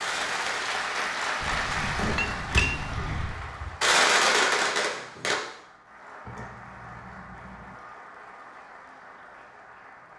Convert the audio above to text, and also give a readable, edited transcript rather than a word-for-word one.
(no speech)